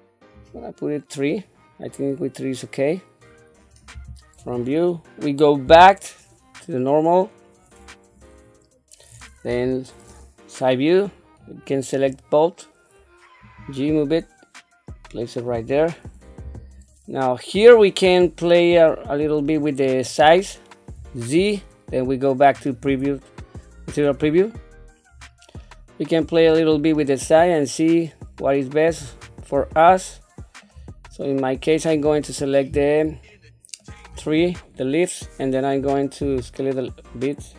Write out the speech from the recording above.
I'm gonna put it 3. I think with 3 is okay. From view, we go back to the normal. Then side view, you can select both. G, move it, place it right there. Now here we can play a little bit with the size. Z, then we go back to preview, material preview. We can play a little bit with the size and see what is best for us. So in my case, I'm going to select the 3, the leaves, and then I'm going to scale it a bit.